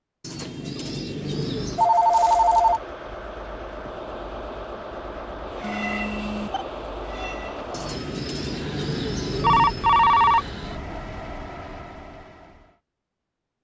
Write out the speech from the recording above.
(no speech)